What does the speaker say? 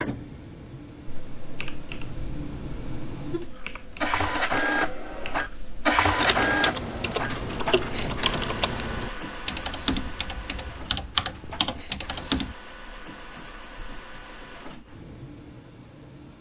(no speech)